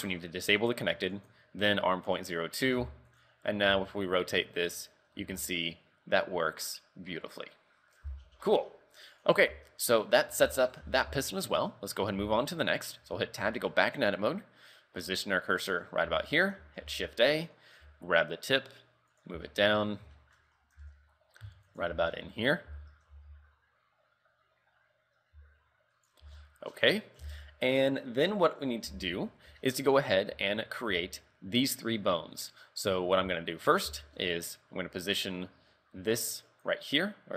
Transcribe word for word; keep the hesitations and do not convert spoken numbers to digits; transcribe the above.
we need to disable the connected, then arm point zero two, and now if we rotate this, you can see that works beautifully. Cool. Okay, so that sets up that piston as well. Let's go ahead and move on to the next. So I'll hit tab to go back in edit mode, position our cursor right about here, hit shift A, grab the tip, move it down, right about in here. Okay, and then what we need to do is to go ahead and create these three bones. So what I'm going to do first is I'm going to position this right here, or